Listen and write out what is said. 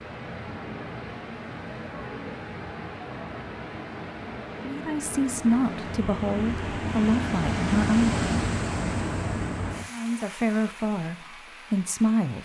Yet I cease not to behold the love-light in her eyes. Signs are fairer far than smiles